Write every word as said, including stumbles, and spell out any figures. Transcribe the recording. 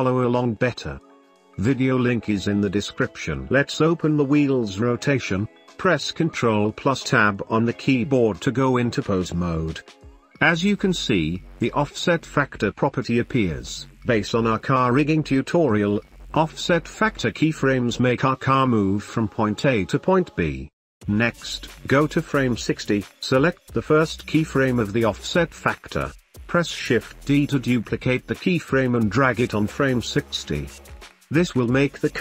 follow along better. Video link is in the description. Let's open the wheel's rotation. Press Ctrl plus Tab on the keyboard to go into pose mode. As you can see, the offset factor property appears. Based on our car rigging tutorial, offset factor keyframes make our car move from point A to point B. Next, go to frame sixty, select the first keyframe of the offset factor. Press Shift D to duplicate the keyframe and drag it on frame sixty. This will make the